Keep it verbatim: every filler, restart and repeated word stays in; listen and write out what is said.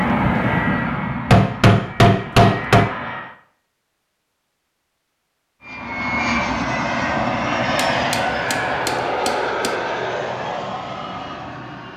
(no speech)